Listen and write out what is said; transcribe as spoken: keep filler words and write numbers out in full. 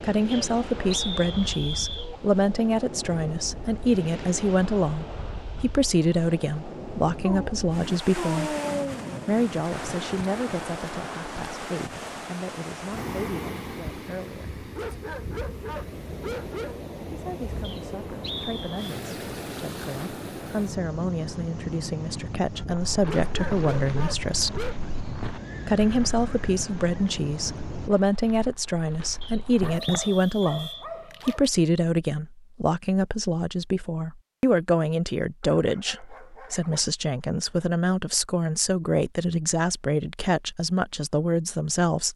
cutting himself a piece of bread and cheese, lamenting at its dryness, and eating it as he went along. He proceeded out again, locking up his lodge as before. Mary Jolliffe says she never gets up until half past eight, and that it is not ladylike to get earlier. He said he's come to supper, tripe and onions, said Corinne, unceremoniously introducing Mister Ketch and the subject to her wondering mistress. Cutting himself a piece of bread and cheese, lamenting at its dryness, and eating it as he went along, he proceeded out again, locking up his lodge as before. "You are going into your dotage," said Missus Jenkins, with an amount of scorn so great that it exasperated Ketch as much as the words themselves.